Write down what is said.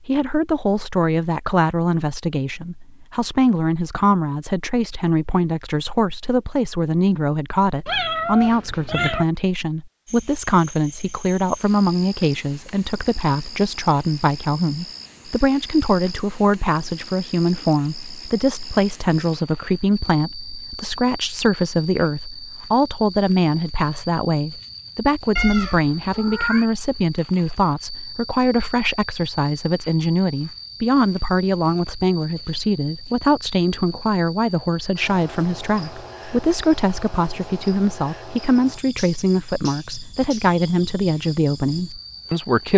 He had heard the whole story of that collateral investigation, how Spangler and his comrades had traced Henry Poindexter's horse to the place where the Negro had caught it, on the outskirts of the plantation. With this confidence he cleared out from among the acacias and took the path just trodden by Calhoun. The branch contorted to afford passage for a human form, the displaced tendrils of a creeping plant, the scratched surface of the earth, all told that a man had passed that way. The backwoodsman's brain, having become the recipient of new thoughts, required a fresh exercise of its ingenuity. Beyond, the party along with Spangler had proceeded, without staying to inquire why the horse had shied from his track. With this grotesque apostrophe to himself, he commenced retracing the footmarks that had guided him to the edge of the opening. Were killed